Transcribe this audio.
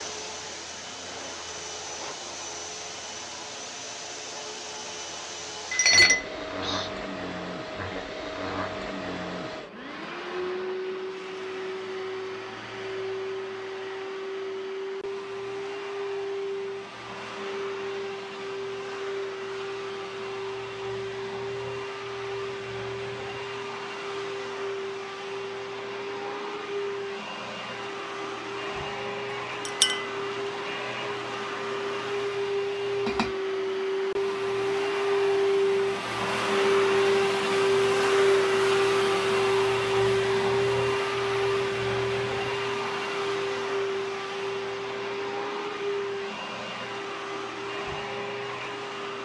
(no speech)